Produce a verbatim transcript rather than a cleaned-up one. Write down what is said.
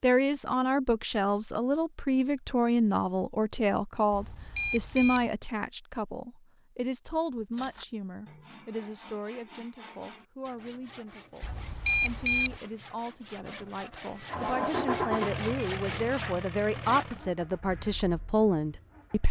There is on our bookshelves a little pre-Victorian novel or tale called The Semi-Attached Couple. It is told with much humor. It is a story of gentlefolk who are really gentlefolk, and to me it is altogether delightful. The partition planned at Lille was therefore the very opposite of the partition of Poland.